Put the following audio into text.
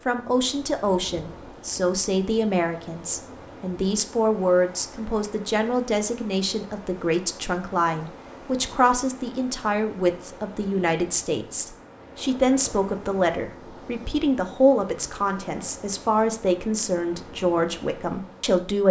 From ocean to ocean, so say the Americans, and these 4 words compose the general designation of the great trunk line, which crosses the entire width of the United States. She then spoke of the letter, repeating the whole of its contents as far as they concerned George Wickham. "Shall do